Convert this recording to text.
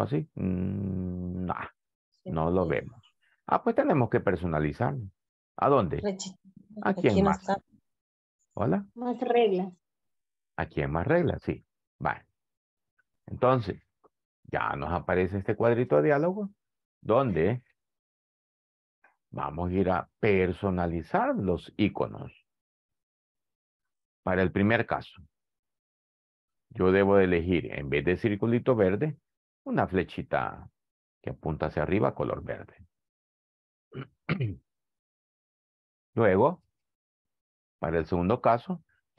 así? No, no lo vemos. Pues tenemos que personalizarlo. ¿A dónde? Aquí en más. Hola. Más reglas. Aquí en más reglas, sí. Vale. Entonces, ya nos aparece este cuadrito de diálogo donde vamos a ir a personalizar los iconos. Para el primer caso, yo debo de elegir, en vez de circulito verde, una flechita que apunta hacia arriba, color verde. Luego, para el segundo caso,